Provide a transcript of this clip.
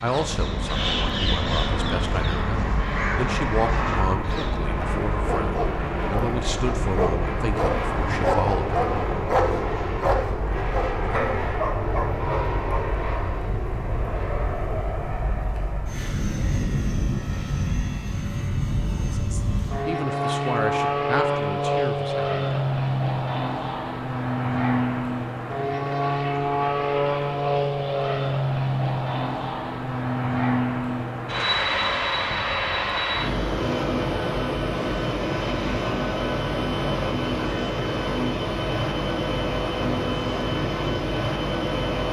I also suddenly wanted my love as best I knew how. Then she walked on quickly before her friend, and only stood for a moment thinking before she followed her. Even if the squire should afterwards hear of his having